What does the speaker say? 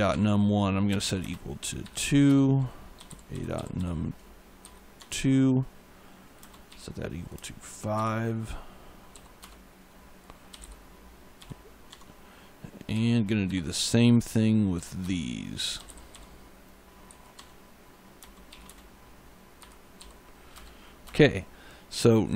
a.num1, I'm going to set equal to 2. a.num2, set that equal to 5. And going to do the same thing with these. Okay, so